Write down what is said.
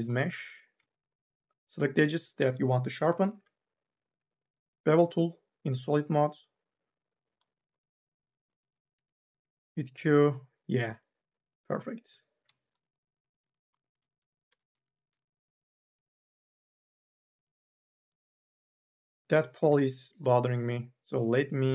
mesh. Select the edges that you want to sharpen. Bevel tool in solid mode. Hit Q. Yeah, perfect. That pole is bothering me, so let me